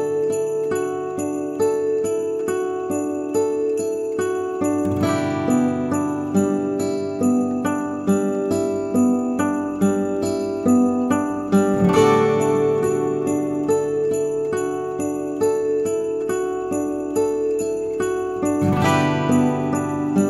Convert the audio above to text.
(no speech)